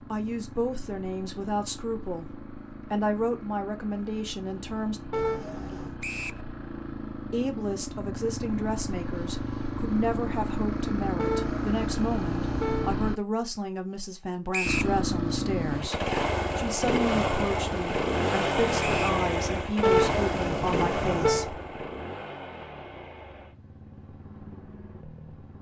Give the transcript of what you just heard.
I used both their names without scruple, and I wrote my recommendation in terms the ablest of existing dressmakers could never have hoped to merit. The next moment I heard the rustling of Mrs. Van Brandt's dress on the stairs. She suddenly approached me and fixed her eyes in eager scrutiny on my face.